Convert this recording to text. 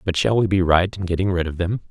But shall we be right in getting rid of them?